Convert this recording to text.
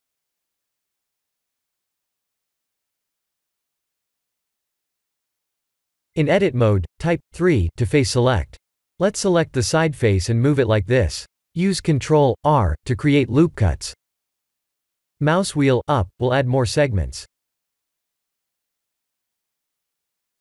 In edit mode, type 3 to face select. Let's select the side face and move it like this. Use Ctrl R to create loop cuts. Mouse wheel up will add more segments.